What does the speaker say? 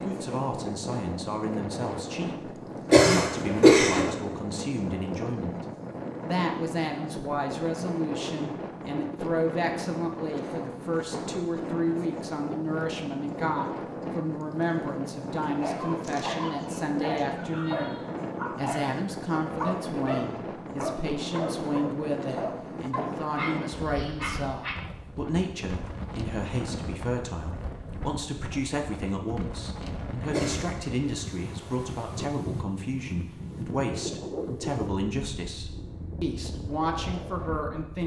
Fruits of art and science are in themselves cheap, not to be monopolised or consumed in enjoyment. That was Adam's wise resolution, and it throve excellently for the first 2 or 3 weeks on the nourishment it got from the remembrance of Dinah's confession that Sunday afternoon. As Adam's confidence waned, his patience waned with it, and he thought he must right himself. But nature, in her haste to be fertile, wants to produce everything at once, and her distracted industry has brought about terrible confusion and waste and terrible injustice. Watching for her and thinking